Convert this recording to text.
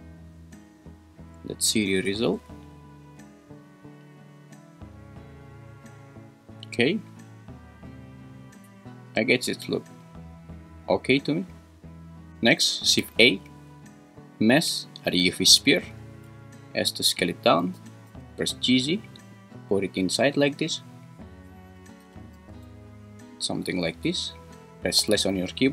the serial result. Okay, I guess it look okay to me. Next, Shift A, mesh at the UV sphere, as to scale it down, press GZ, put it inside like this, something like this, press slash on your keyboard.